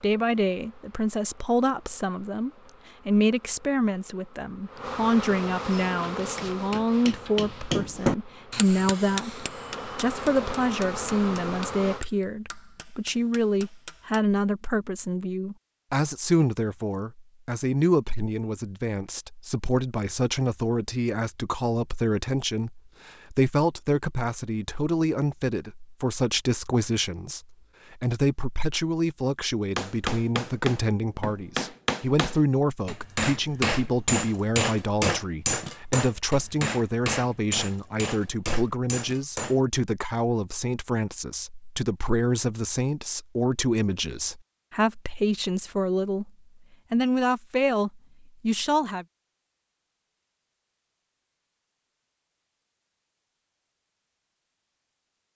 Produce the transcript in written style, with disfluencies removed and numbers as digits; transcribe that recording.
Day by day the princess pulled up some of them and made experiments with them, conjuring up now this longed for person and now that, just for the pleasure of seeing them as they appeared, but she really had another purpose in view. As soon, therefore, as a new opinion was advanced, supported by such an authority as to call up their attention, they felt their capacity totally unfitted for such disquisitions, and they perpetually fluctuated between the contending parties. He went through Norfolk, teaching the people to beware of idolatry, and of trusting for their salvation either to pilgrimages or to the cowl of St. Francis, to the prayers of the saints or to images. Have patience for a little, and then without fail you shall have